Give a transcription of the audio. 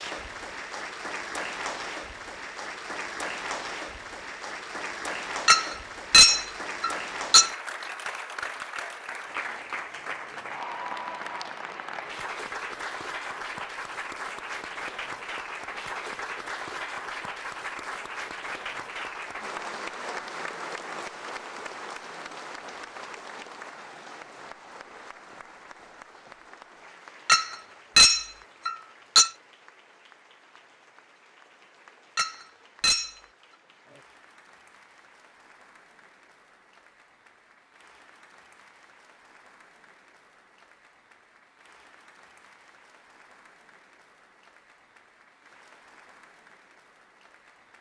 (no speech)